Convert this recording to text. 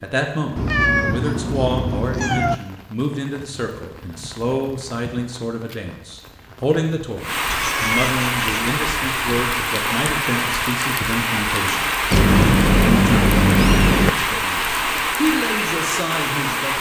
At that moment, the withered squaw, already mentioned, moved into the circle in slow, sidling sort of a dance, holding the torch and muttering the indistinct words of what might have been a species of incantation. He lays aside his